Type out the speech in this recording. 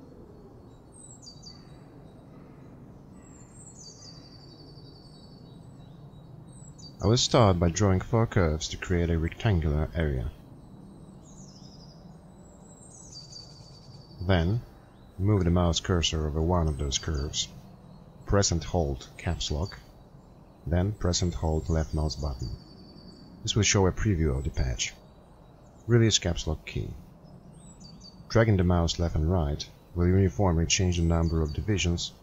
I will start by drawing 4 curves to create a rectangular area. Then, move the mouse cursor over one of those curves, press and hold caps lock, then press and hold left mouse button. This will show a preview of the patch. Release caps lock key. Dragging the mouse left and right will uniformly change the number of divisions